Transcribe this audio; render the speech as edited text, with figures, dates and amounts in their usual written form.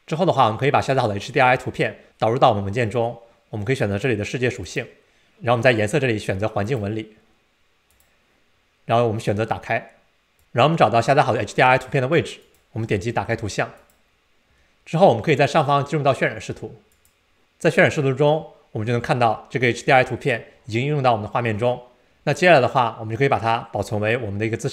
之后的话，我们可以把下载好的 HDRI 图片导入到我们文件中，我们可以选择这里的世界属性，然后我们在颜色这里选择环境纹理，然后我们选择打开，然后我们找到下载好的 HDRI 图片的位置，我们点击打开图像。之后我们可以在上方进入到渲染视图，在渲染视图中，我们就能看到这个 HDRI 图片已经应用到我们的画面中。那接下来的话，我们就可以把它保存为我们的一个自